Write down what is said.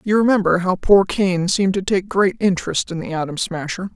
You remember how poor Cain seemed to take great interest in the Atom Smasher.